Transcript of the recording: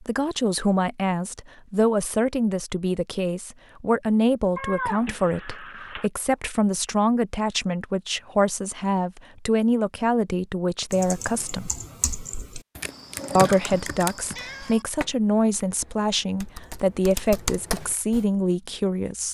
The gauchos whom I asked, though asserting this to be the case, were unable to account for it, except from the strong attachment which horses have to any locality to which they are accustomed. Loggerhead ducks make such a noise and splashing that the effect is exceedingly curious.